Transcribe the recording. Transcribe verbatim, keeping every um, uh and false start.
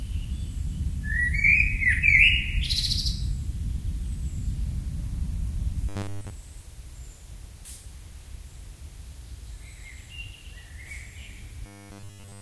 (no speech)